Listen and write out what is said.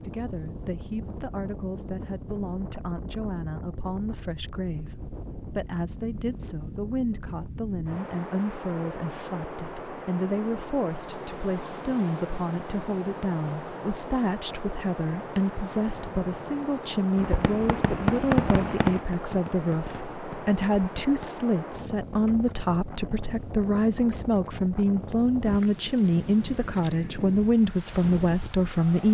Together they heaped the articles that had belonged to Aunt Joanna upon the fresh grave, but as they did so the wind caught the linen and unfurled and flapped it, and they were forced to place stones upon it to hold it down. It was thatched with heather, and possessed but a single chimney that rose but little above the apex of the roof, and had 2 slates set on the top to protect the rising smoke from being blown down the chimney into the cottage when the wind was from the west or from the east.